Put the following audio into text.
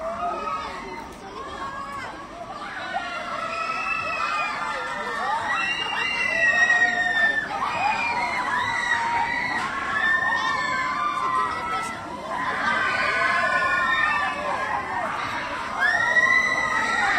(no speech)